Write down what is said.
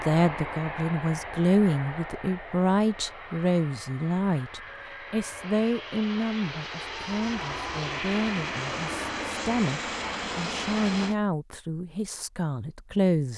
There the goblin was glowing with a bright rosy light, as though a number of candles were burning in his stomach and shining out through his scarlet clothes.